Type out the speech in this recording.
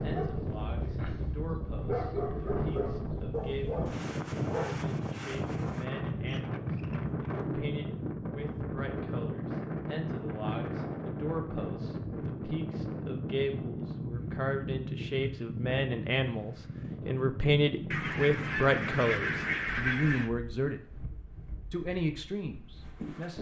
Enten logs on the doorposts with heaps of gibbet-shaped men and animals, painted with bright colors. Enten logs on the doorposts with peaks of gables were carved into shapes of men and animals, and were painted with bright colors. The Union were exerted to any extremes necessary.